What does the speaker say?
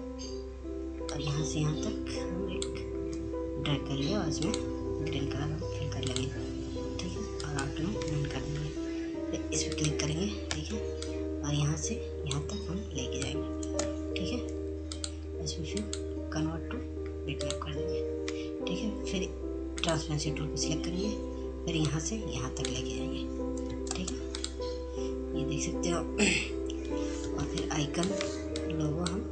तो यहाँ से यहाँ तक हम एक ड्रैग कर लिया और इसमें ग्रीन कलर फिल कर लेंगे, ठीक है, और आउटलाइन ब्लेंड कर लेंगे। फिर इस पर क्लिक करेंगे, ठीक है, और यहाँ से यहाँ तक हम लेके जाएंगे, ठीक है। इसमें फिर कन्वर्ट टू बिटमैप कर देंगे, ठीक है। फिर ट्रांसपेरेंसी टूल को सिलेक्ट करेंगे, फिर यहाँ से यहाँ तक लेके जाएंगे, ठीक है, ये देख सकते हो। और फिर आइकन लोगो हम